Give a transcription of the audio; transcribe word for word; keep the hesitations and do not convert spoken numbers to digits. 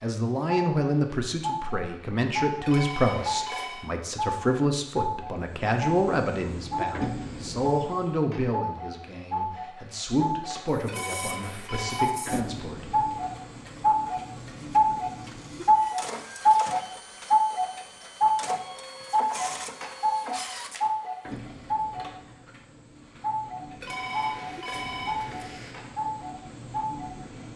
as the lion, while in the pursuit of prey commensurate to his prowess, might set a frivolous foot upon a casual rabbit in his path, so Hondo Bill and his gang had swooped sportively upon the Pacific transport.